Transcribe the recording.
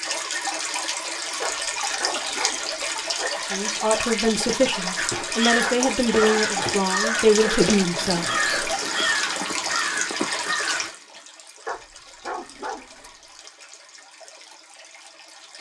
And ought to have been sufficient, and that if they had been doing what was wrong, they would have hidden themselves.